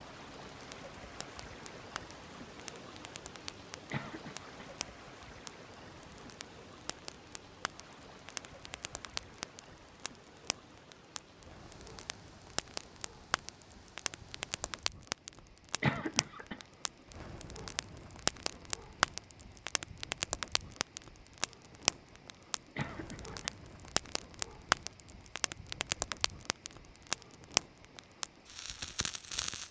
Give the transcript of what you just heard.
(no speech)